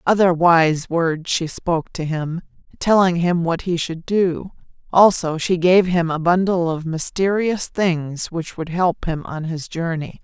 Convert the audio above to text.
Other wise words she spoke to him, telling him what he should do. Also, she gave him a bundle of mysterious things which would help him on his journey.